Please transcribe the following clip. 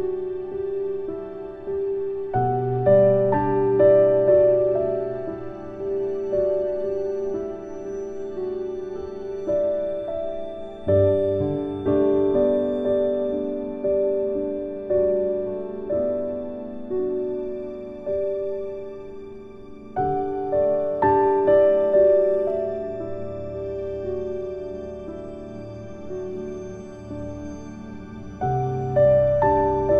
(no speech)